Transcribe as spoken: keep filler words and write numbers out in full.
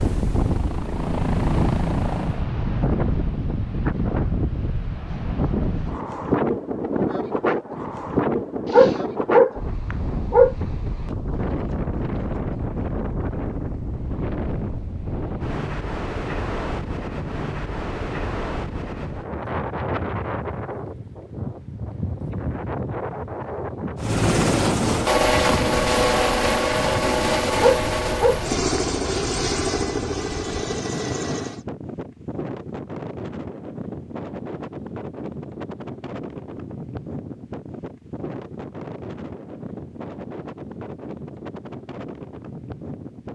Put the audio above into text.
(no speech)